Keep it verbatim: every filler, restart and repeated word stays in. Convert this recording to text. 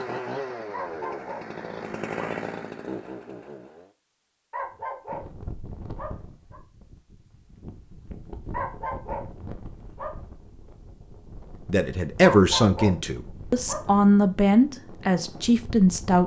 that it had ever sunk into. On the bent as Chieftain Stout